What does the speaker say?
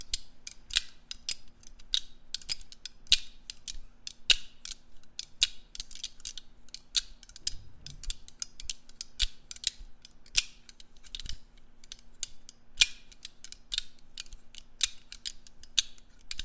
(no speech)